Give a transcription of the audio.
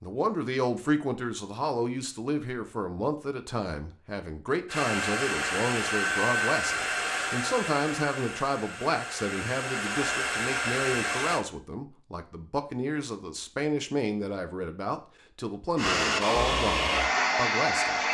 No wonder the old frequenters of the Hollow used to live here for a month at a time, having great times of it as long as their grog lasted, and sometimes having a tribe of blacks that inhabited the district to make merry and carouse with them, like the buccaneers of the Spanish Main that I've read about, till the plunder was all gone. Grog lasted.